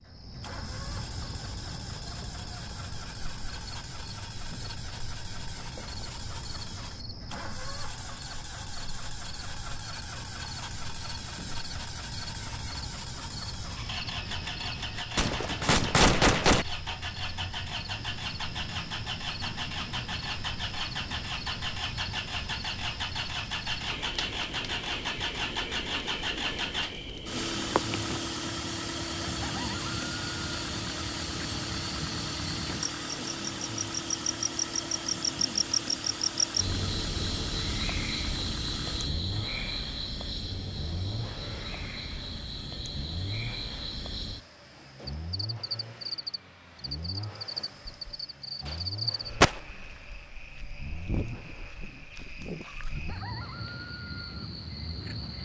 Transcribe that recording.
(no speech)